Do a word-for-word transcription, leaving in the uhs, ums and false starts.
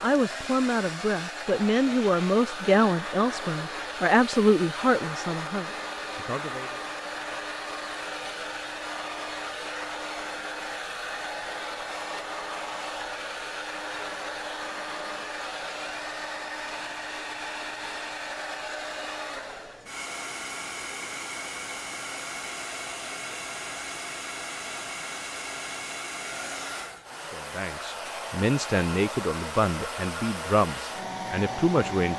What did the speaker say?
I was plumb out of breath, but men who are most gallant elsewhere are absolutely heartless on a hunt. Banks. Men stand naked on the bund and beat drums, and if too much rain